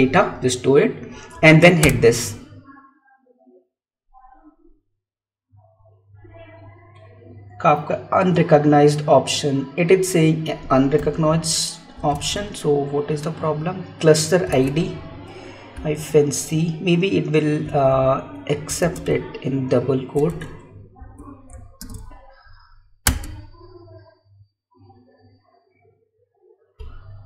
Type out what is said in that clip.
data, just do it and then hit this. Kafka unrecognized option, it is saying unrecognized option. So what is the problem? Cluster ID -c, maybe it will accept it in double quote.